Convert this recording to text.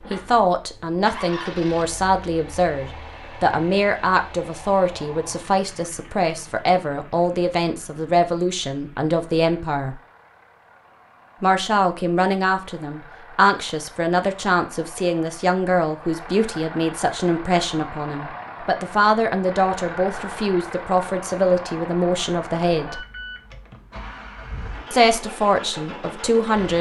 He thought, and nothing could be more sadly absurd, that a mere act of authority would suffice to suppress forever all the events of the Revolution and of the Empire. Martial came running after them, anxious for another chance of seeing this young girl whose beauty had made such an impression upon him. But the father and the daughter both refused the proffered civility with a motion of the head. Possessed a fortune of 200